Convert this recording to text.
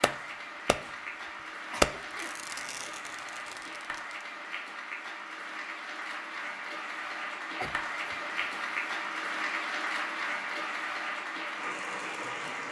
(no speech)